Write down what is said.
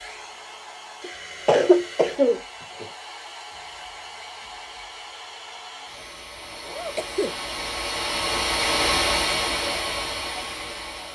(no speech)